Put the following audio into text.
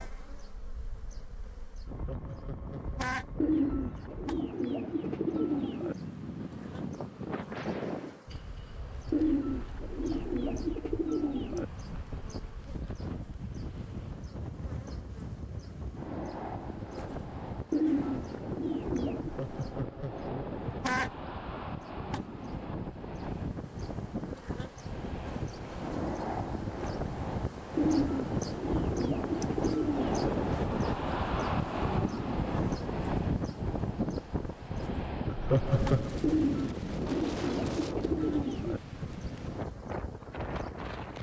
(no speech)